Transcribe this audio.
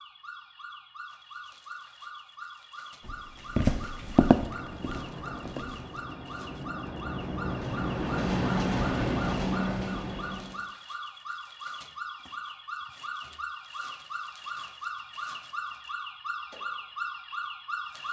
(no speech)